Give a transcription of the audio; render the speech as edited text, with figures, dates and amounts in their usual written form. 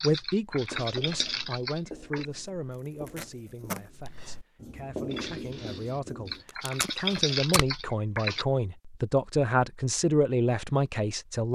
With equal tardiness, I went through the ceremony of receiving my effects, carefully checking every article, and counting the money coin by coin. The doctor had considerately left my case till